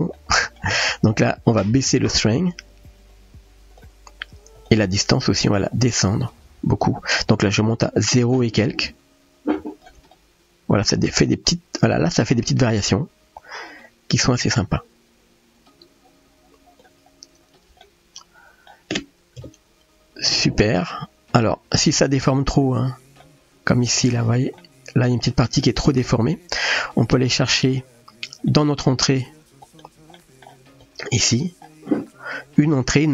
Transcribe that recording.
Donc là, on va baisser le string. Et la distance aussi, on va la descendre beaucoup. Donc là, je monte à 0 et quelques. Voilà, ça fait des petites, voilà, là, ça fait des petites variations qui sont assez sympas. Super. Alors, si ça déforme trop, hein, comme ici, là, vous voyez, là, il y a une petite partie qui est trop déformée. On peut aller chercher dans notre entrée, ici, une entrée,